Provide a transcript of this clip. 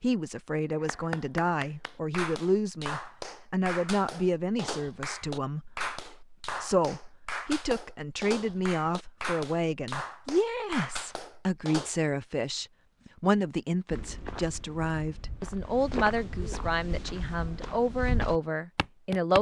He was afraid I was going to die, or he would lose me, and I would not be of any service to him. So he took and traded me off for a wagon. Yes, agreed Sarah Fish. One of the infants just arrived. It was an old Mother Goose rhyme that she hummed over and over in a low